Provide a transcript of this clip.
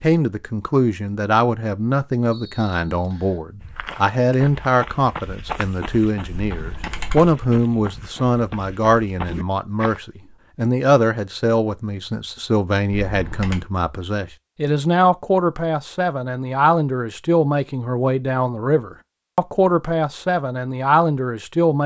came to the conclusion that I would have nothing of the kind on board. I had entire confidence in the two engineers, one of whom was the son of my guardian in Montmorency, and the other had sailed with me since the Sylvania had come into my possession. It is now 7:15, and the Islander is still making her way down the river.